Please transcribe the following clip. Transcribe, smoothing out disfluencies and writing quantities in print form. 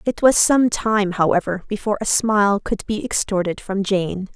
It was some time, however, before a smile could be extorted from Jane.